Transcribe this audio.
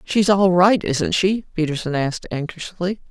"She's all right, isn't she?" Peterson asked anxiously.